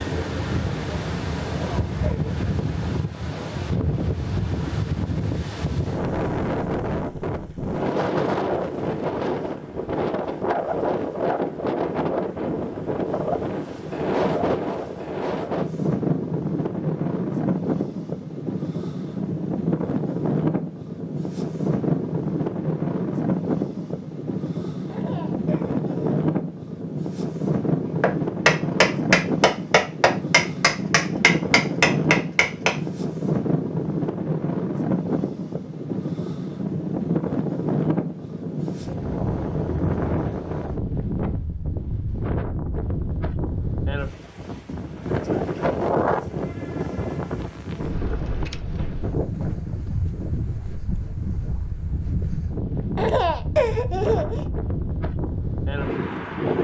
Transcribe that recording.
Help.